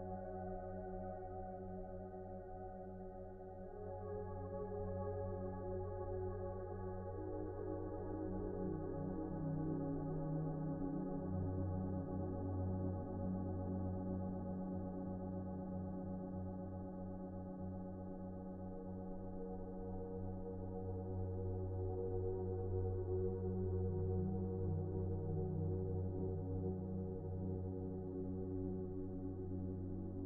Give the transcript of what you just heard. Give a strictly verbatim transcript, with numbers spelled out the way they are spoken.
(no speech)